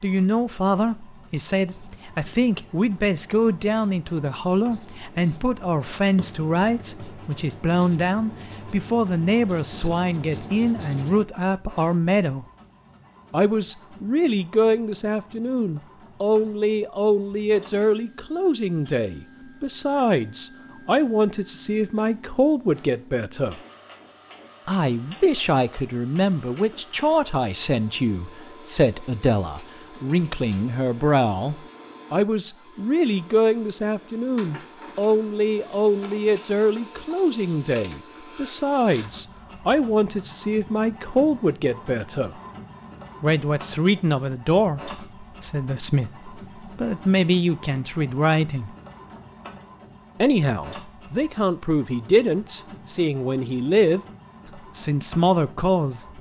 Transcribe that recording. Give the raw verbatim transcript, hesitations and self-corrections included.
"Do you know, father," he said, "I think we'd best go down into the hollow and put our fence to rights, which is blown down, before the neighbors' swine get in and root up our meadow." "I was really going this afternoon, only, only it's early closing day. Besides, I wanted to see if my cold would get better." "I wish I could remember which chart I sent you," said Adela, wrinkling her brow. "I was really going this afternoon, only, only it's early closing day. Besides, I wanted to see if my cold would get better." "Read what's written over the door," said the smith, "but maybe you can't read writing." "Anyhow, they can't prove he didn't, seeing when he lived." "Since mother calls,